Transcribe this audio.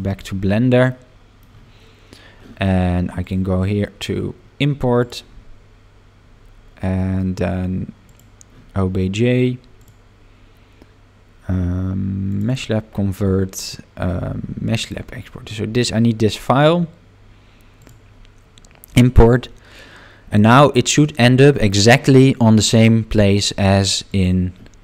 back to Blender, and I can go here to import and then OBJ, MeshLab convert, MeshLab export. So this, I need this file, import, and now it should end up exactly on the same place as in